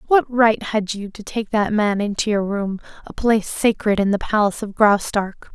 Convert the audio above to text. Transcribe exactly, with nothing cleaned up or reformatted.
What right had you to take that man into your room, a place sacred in the palace of Graustark?